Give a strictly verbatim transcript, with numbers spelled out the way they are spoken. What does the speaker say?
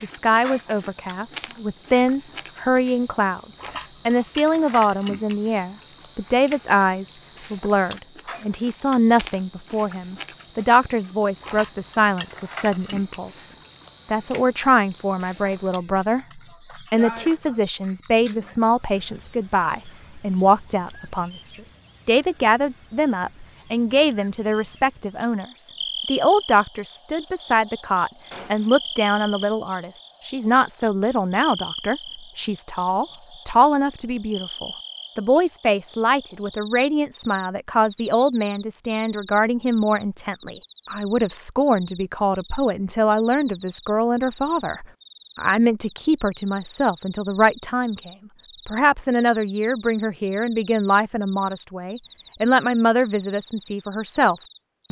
The sky was overcast, with thin, hurrying clouds, and the feeling of autumn was in the air. But David's eyes were blurred, and he saw nothing before him. The doctor's voice broke the silence with sudden impulse. "That's what we're trying for, my brave little brother." And the two physicians bade the small patients goodbye and walked out upon the street. David gathered them up and gave them to their respective owners. The old doctor stood beside the cot and looked down on the little artist. "She's not so little now, doctor. She's tall, tall enough to be beautiful." The boy's face lighted with a radiant smile that caused the old man to stand regarding him more intently. "I would have scorned to be called a poet until I learned of this girl and her father. I meant to keep her to myself until the right time came. Perhaps in another year bring her here and begin life in a modest way, and let my mother visit us and see for herself.